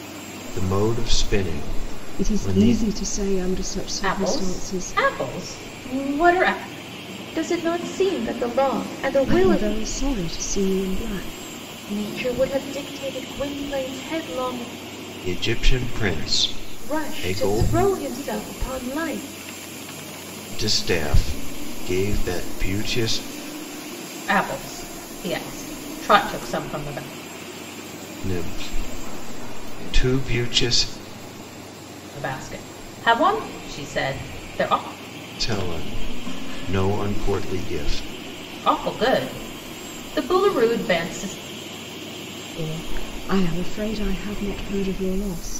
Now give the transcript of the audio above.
The mode of spinning. It is easy to say under such circumstances. Apples? What are apples? Does it not seem that the law and the will of... I am very sorry to see you in black. Nature would have dictated Gwynplaine's headlong... The Egyptian prince. Rush to throw himself upon life. Distaff gave that beauteous... Apples, yes. Trot took some from the back. Nymph. Too beauteous... The basket. Have one? She said. They're awful. Helen. No uncourtly gift. Awful good. The Boolooroo advances. I am afraid I have not heard of your loss.